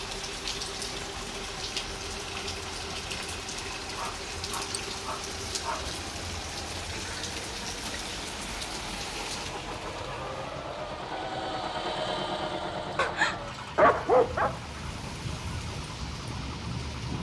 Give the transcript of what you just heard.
(no speech)